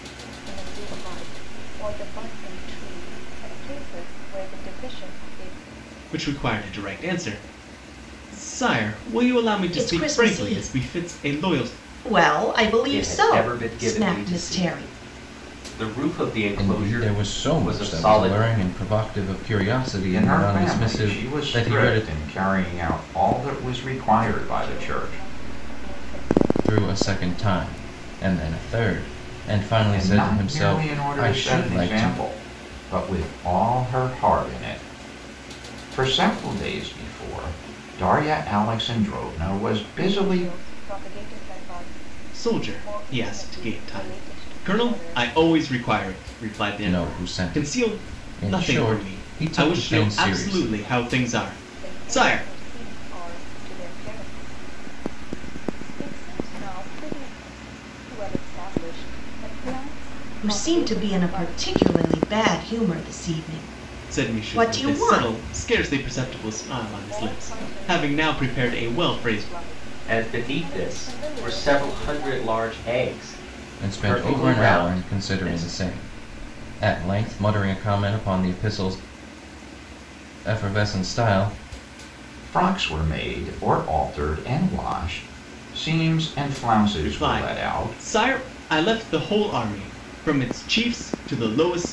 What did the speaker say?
in a real life, or the bunting tree at places where the division is... Which required a direct answer. Sire, will you allow me to speak frankly as befits a loyal... Well, I believe so, snapped Miss Terry. The roof of the enclosure there was so much that was alluring and provocative of curiosity in her anonymous missive that he read it in carrying out all that was required by the church. Through a second time, and then a third, and finally said to himself, I should like to... But with all her heart in it. For several days before, Darya Alexandrovna was busily... Soldier, he asked to gain time. Colonel, I always require it, replied the Emperor. Who sent Conceal nothing from me. I wish to know absolutely how things are. Sire! Who seemed to be in a particularly bad humor this evening. Said Michaud with a subtle, scarcely perceptible smile on his lips, having now prepared a well-phrased... And beneath this were several hundred large eggs, and spent over an hour in considering the same. At length, muttering a comment upon the epistle's effervescent style, frocks were made or altered and washed, seams and flounces were let out. Sire, I left the whole army, from its chiefs to the lowest